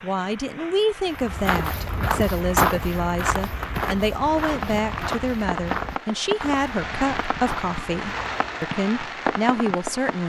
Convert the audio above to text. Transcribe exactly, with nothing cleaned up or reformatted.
"Why didn't we think of that?" said Elizabeth Eliza, and they all went back to their mother, and she had her cup of coffee. Now he will certainly